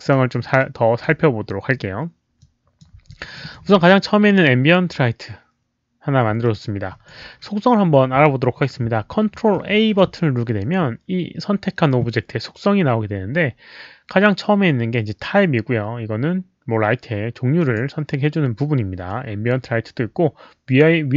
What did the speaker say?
특성을 좀 더 살펴보도록 할게요. 우선 가장 처음에는 ambient light 하나 만들어줬습니다. 속성을 한번 알아보도록 하겠습니다. Ctrl A 버튼을 누르게 되면 이 선택한 오브젝트의 속성이 나오게 되는데, 가장 처음에 있는 게 이제 타입이고요. 이거는 뭐 라이트의 종류를 선택해주는 부분입니다. ambient light도 있고 위에